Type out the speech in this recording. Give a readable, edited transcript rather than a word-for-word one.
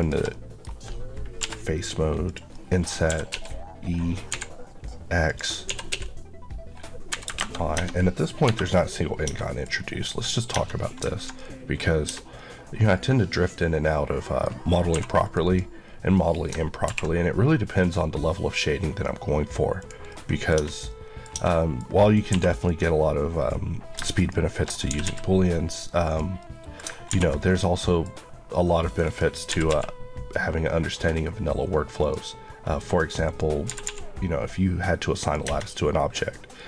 into face mode and set E, X, Y. And at this point, there's not a single NCON introduced. Let's just talk about this because I tend to drift in and out of modeling properly and modeling improperly, and it really depends on the level of shading that I'm going for. Because while you can definitely get a lot of speed benefits to using booleans, there's also a lot of benefits to having an understanding of vanilla workflows. For example, if you had to assign a lattice to an object,